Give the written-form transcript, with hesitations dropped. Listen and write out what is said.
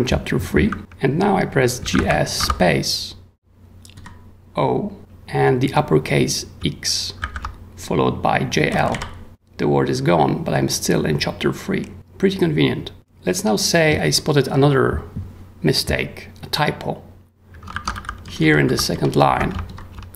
chapter 3. And now I press GS space O and the uppercase X followed by JL. The word is gone, but I'm still in chapter 3. Pretty convenient. Let's now say I spotted another mistake, a typo. Here in the second line,